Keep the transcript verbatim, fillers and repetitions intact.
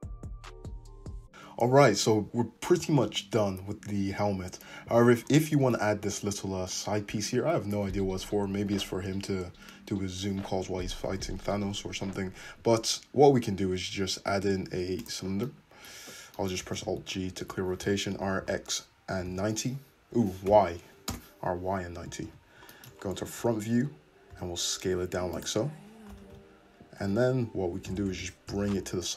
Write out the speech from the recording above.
Alright, so we're pretty much done with the helmet. However, if, if you want to add this little uh, side piece here, I have no idea what it's for. Maybe it's for him to do his Zoom calls while he's fighting Thanos or something. But what we can do is just add in a cylinder. I'll just press Alt G to clear rotation, R, X, and ninety. Ooh, Y. R, Y, and ninety. Go into front view, and we'll scale it down like so. And then what we can do is just bring it to the side.